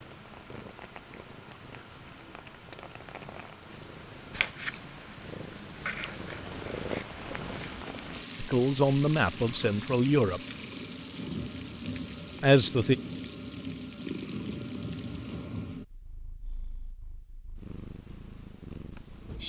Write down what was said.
On the map of Central Europe. As the